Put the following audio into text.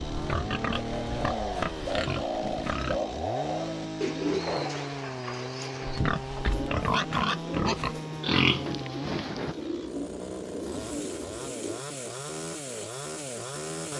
(no speech)